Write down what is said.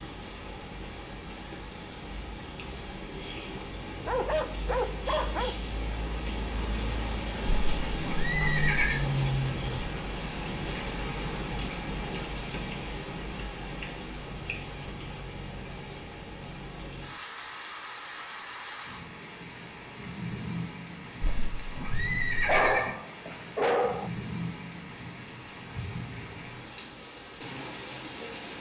(no speech)